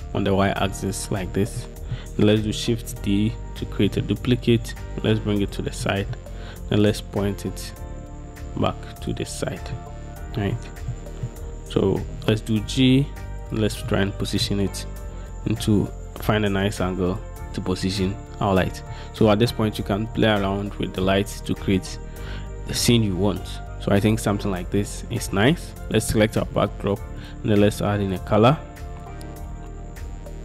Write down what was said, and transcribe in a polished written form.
on the y-axis like this. Let's do Shift D to create a duplicate. Let's bring it to the side, and let's point it back to the side. Right, so let's do G. Let's try and position it into, find a nice angle to position our light. So at this point you can play around with the lights to create the scene you want. So I think something like this is nice. Let's select our backdrop and then let's add in a color.